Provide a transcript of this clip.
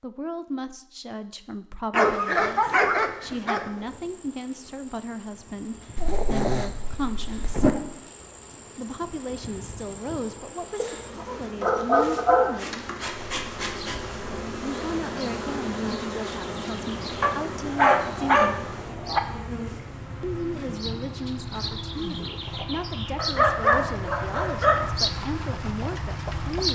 The world must judge from probabilities. She had nothing against her but her husband and her conscience. The population still rose, but what was the quality of the men only? And how not there again he would look out his religion's opportunity, not the decorous religion of theologians, but anthropomorphic, clean